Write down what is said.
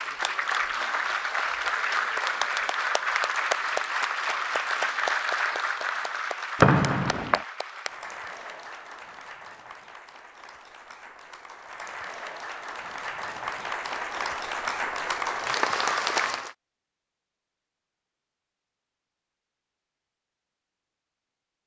(no speech)